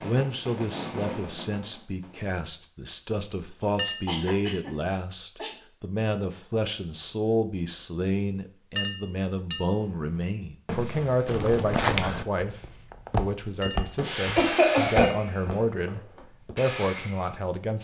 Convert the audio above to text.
When shall this slough of sense be cast, this dust of thoughts be laid at last, the man of flesh and soul be slain, and the man of bone remain? For King Arthur lay by King Lot's wife, the which was Arthur's sister, and gat on her Mordred. Therefore King Lot held against